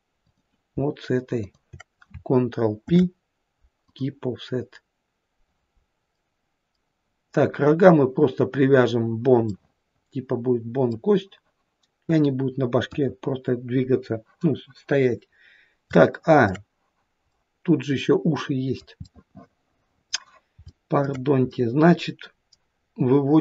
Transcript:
Вот с этой Ctrl-P, Keep Offset. Так, рога мы просто привяжем бон. Типа будет бон кость. И они будут на башке просто двигаться, ну, стоять. Так, тут же еще уши есть. Пардоньте, значит, выводим.